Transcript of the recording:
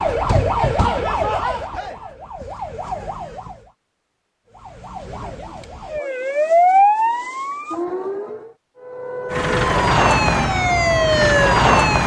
(no speech)